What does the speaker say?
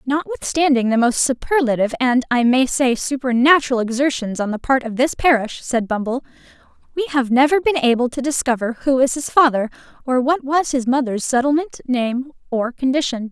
"Notwithstanding the most superlative and, I may say, supernatural exertions on the part of this parish," said Bumble, "we have never been able to discover who is his father, or what was his mother's settlement, name, or condition."